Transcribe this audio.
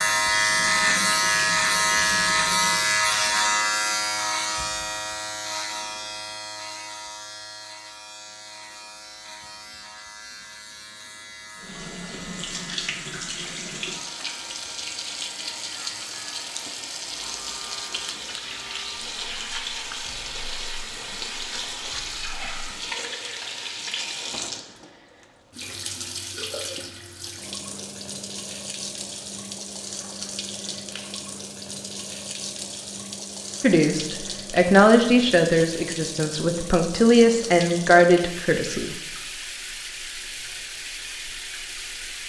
Produced, acknowledged each other's existence with punctilious and guarded courtesy.